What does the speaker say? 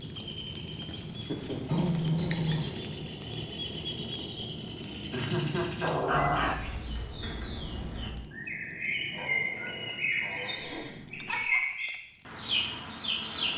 (no speech)